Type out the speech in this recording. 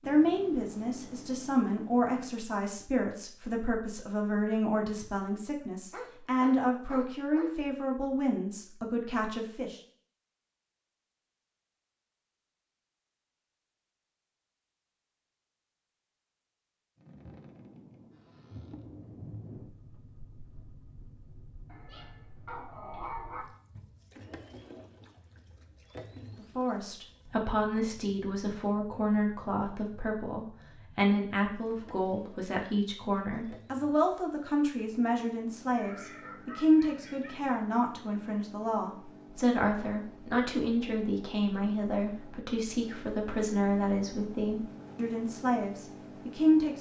Their main business is to summon or exorcise spirits for the purpose of averting or dispelling sickness, and of procuring favourable winds, a good catch of fish, the forest. Upon the steed was a 4-cornered cloth of purple, and an apple of gold was at each corner. As the wealth of the country is measured in slaves, the king takes good care not to infringe the law. Said Arthur, "Not to injure thee came I hither, but to seek for the prisoner that is with thee." In slaves, the king takes